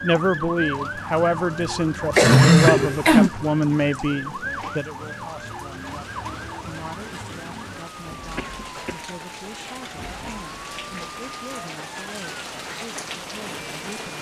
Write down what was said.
Never believe, however disinterested the love of a kept woman may be, that it will cost one nothing.